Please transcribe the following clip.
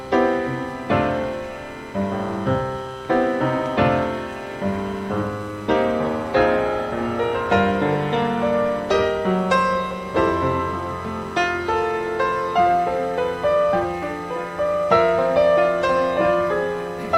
(no speech)